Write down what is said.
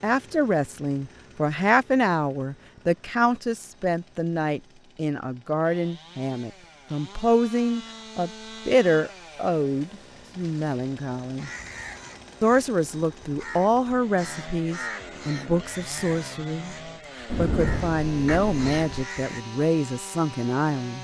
After wrestling for half an hour, the Countess spent the night in a garden hammock, composing a bitter ode to melancholy. Sorceress looked through all her recipes and books of sorcery, but could find no magic that would raise a sunken island.